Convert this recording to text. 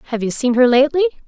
Have you seen her lately?